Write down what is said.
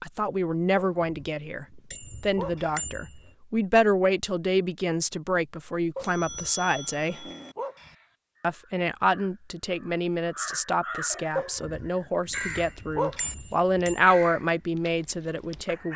I thought we were never going to get here." Then to the doctor, "We'd better wait till day begins to break before you climb up the sides, eh? And it oughtn't to take many minutes to stop this gap so that no horse could get through, while in an hour it might be made so that it would take a